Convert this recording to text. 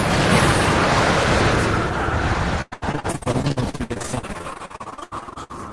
(no speech)